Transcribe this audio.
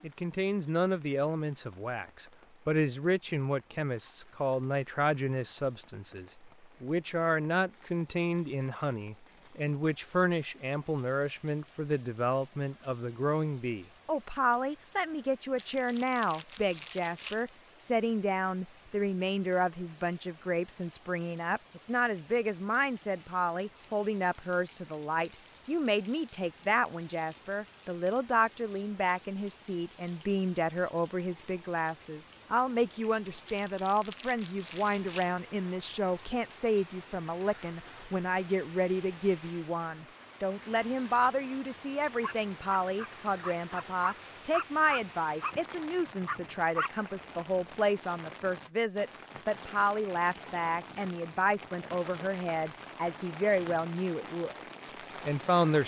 It contains none of the elements of wax, but is rich in what chemists call nitrogenous substances, which are not contained in honey, and which furnish ample nourishment for the development of the growing bee. "Oh, Polly, let me get you a chair now," begged Jasper, setting down the remainder of his bunch of grapes and springing up. "It's not as big as mine," said Polly, holding up hers to the light. "You made me take that one, Jasper." The little doctor leaned back in his seat and beamed at her over his big glasses. "I'll make you understand that all the friends you've whined around in this show can't save you from a licking when I get ready to give you one." "Don't let him bother you to see everything, Polly," called Grandpapa. "Take my advice. It's a nuisance to try to compass the whole place on the first visit." But Polly laughed back, and the advice went over her head, as he very well knew it would. And found their